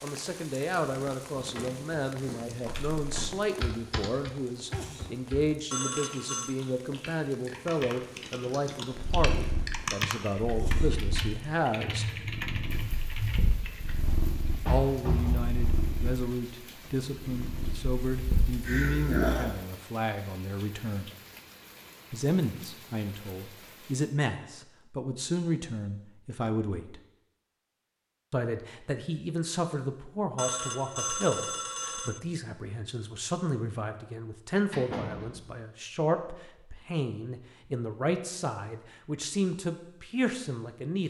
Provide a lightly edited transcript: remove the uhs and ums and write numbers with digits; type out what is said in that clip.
On the second day out, I ran across a young man whom I had known slightly before, who is engaged in the business of being a companionable fellow and the life of the party. That is about all the business he has. All were united, resolute, disciplined, sobered, and dreaming of having a flag on their return. His Eminence, I am told, is at Mass, but would soon return if I would wait. That he even suffered the poor horse to walk uphill, but these apprehensions were suddenly revived again with tenfold violence by a sharp pain in the right side, which seemed to pierce him like a needle.